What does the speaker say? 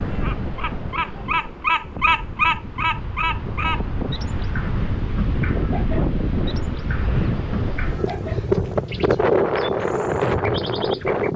(no speech)